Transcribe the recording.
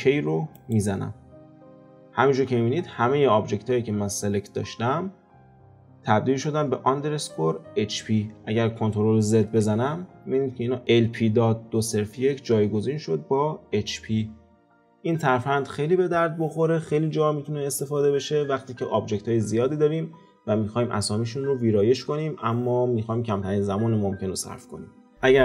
کی رو میزنم. همینجور که میبینید همه آبجکت هایی که من سلکت داشتم تبدیل شدن به _HP. اگر کنترل Z بزنم میبینید که اینا LP.201 جایگزین شد با HP. این ترفند خیلی به درد بخوره، خیلی جا میتونه استفاده بشه وقتی که آبجکت های زیادی داریم و میخوایم اسامیشون رو ویرایش کنیم اما میخوایم کمترین زمان ممکن رو صرف کنیم.